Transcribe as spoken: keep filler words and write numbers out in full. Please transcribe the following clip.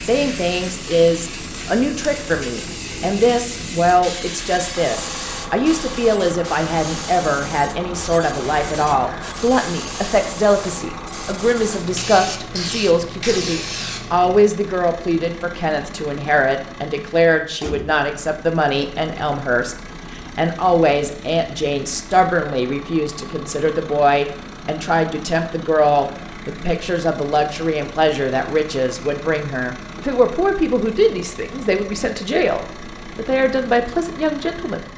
Saying things is a new trick for me. And this, well, it's just this. I used to feel as if I hadn't ever had any sort of a life at all. Gluttony affects delicacy. A grimace of disgust conceals cupidity. Always the girl pleaded for Kenneth to inherit and declared she would not accept the money and Elmhurst. And always Aunt Jane stubbornly refused to consider the boy and tried to tempt the girl with pictures of the luxury and pleasure that riches would bring her. If it were poor people who did these things, they would be sent to jail. But they are done by pleasant young gentlemen.